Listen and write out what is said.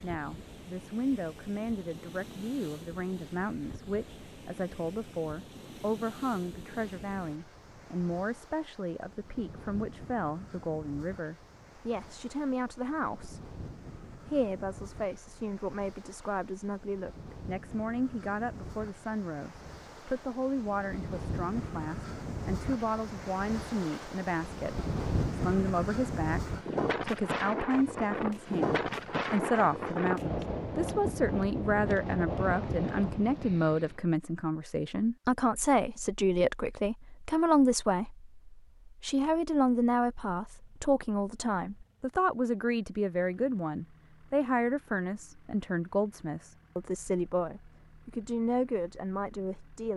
Now, this window commanded a direct view of the range of mountains which, as I told before, overhung the Treasure Valley, and more especially of the peak from which fell the Golden River. Yes, she turned me out of the house. Here Basil's face assumed what may be described as an ugly look. Next morning he got up before the sun rose, put the holy water into a strong flask, and 2 bottles of wine and some meat in a basket, slung them over his back, took his alpine staff in his hand, and set off for the mountains. This was certainly rather an abrupt and unconnected mode of commencing conversation. I can't say, said Juliet quickly. Come along this way. She hurried along the narrow path, talking all the time. The thought was agreed to be a very good one. They hired a furnace and turned goldsmiths. This silly boy, who could do no good and might do a deal